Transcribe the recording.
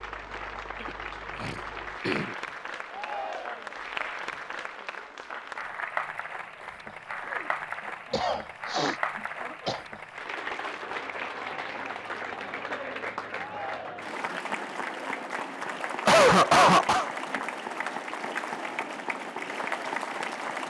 (no speech)